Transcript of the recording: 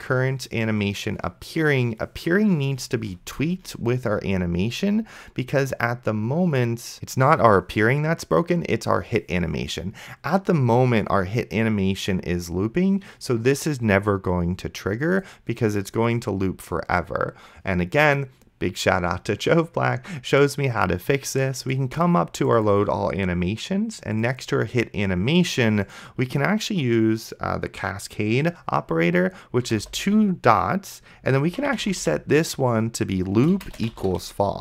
current animation appearing needs to be tweaked with our animation, because at the moment it's not our appearing that's broken, it's our hit animation. At the moment our hit animation is looping, so this is never going to trigger because it's going to loop forever. And again, big shout out to Joveblack, shows me how to fix this. We can come up to our load all animations, and next to our hit animation, we can actually use the cascade operator, which is 2 dots, and then we can actually set this one to be loop equals false.